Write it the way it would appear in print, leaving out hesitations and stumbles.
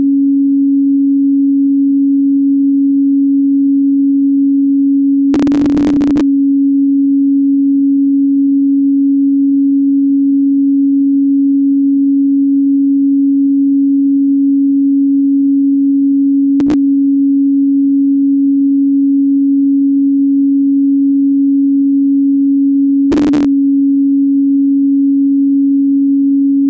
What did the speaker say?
(no speech)